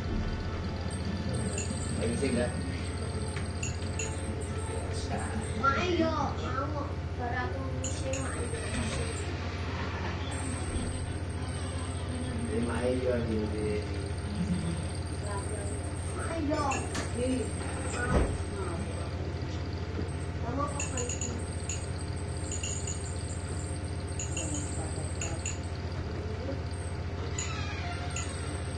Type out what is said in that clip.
Ayusin ka. Maayo. Amo. Para kung siya maayo. Hindi maayo. Hindi. Maayo. Hindi. Tama ko kayo.